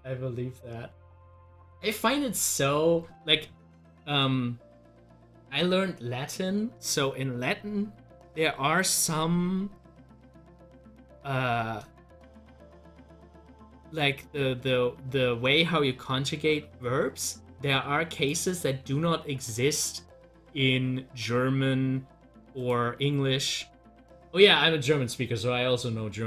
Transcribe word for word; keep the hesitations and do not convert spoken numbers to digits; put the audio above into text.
I believe that. I find it so, like, um, I learned Latin, so in Latin, there are some, uh, like, the, the, the way how you conjugate verbs, there are cases that do not exist in German or English. Oh yeah, I'm a German speaker, so I also know German.